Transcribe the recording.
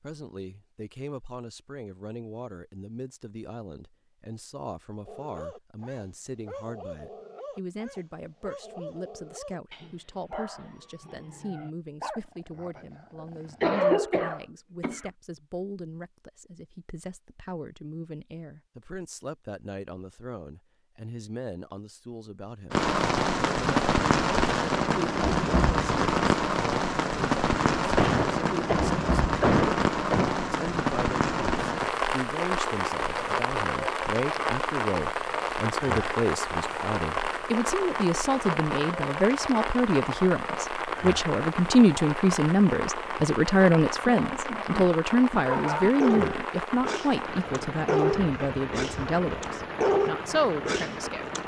Presently they came upon a spring of running water in the midst of the island, and saw from afar a man sitting hard by it. He was answered by a burst from the lips of the scout, whose tall person was just then seen moving swiftly toward him along those dangerous crags, with steps as bold and reckless as if he possessed the power to move in air. The prince slept that night on the throne, and his men on the stools about him. Ranged themselves about him, rank after rank, until the place was crowded. It would seem that the assault had been made by a very small party of the Hurons, which, however, continued to increase in numbers as it retired on its friends, until a return fire was very nearly, if not quite, equal to that maintained by the advancing Delawares. Not so, returned the scout.